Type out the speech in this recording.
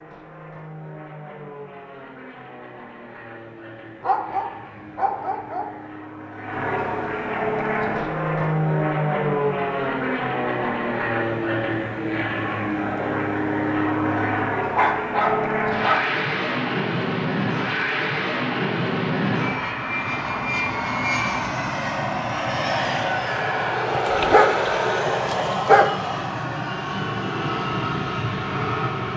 (no speech)